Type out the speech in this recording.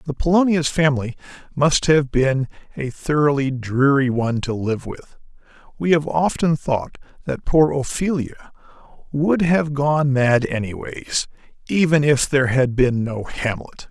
The Polonius family must have been a thoroughly dreary one to live with. We have often thought that poor Ophelia would have gone mad anyways, even if there had been no Hamlet.